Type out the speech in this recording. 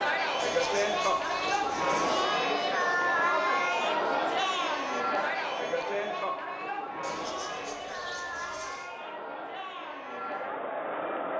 (no speech)